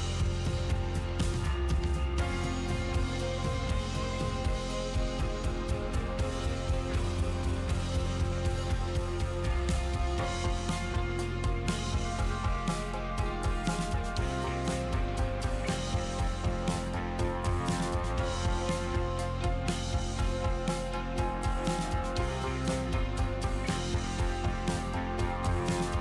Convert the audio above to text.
(no speech)